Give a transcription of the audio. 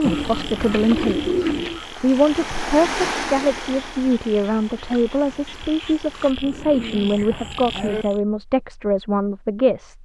hospitable intelligence. We want a perfect galaxy of beauty around the table as a species of compensation when we have gotten there a most dexterous one of the guests.